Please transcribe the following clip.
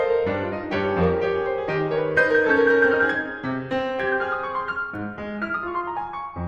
(no speech)